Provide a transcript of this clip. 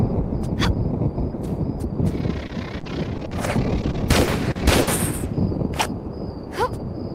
(no speech)